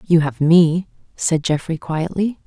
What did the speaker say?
You have me, said Geoffrey quietly.